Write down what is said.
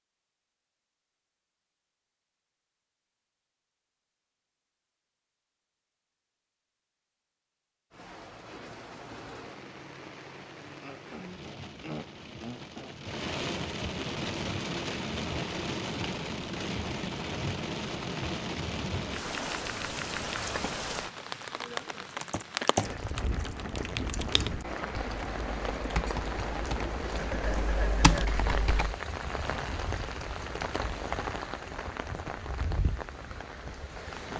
(no speech)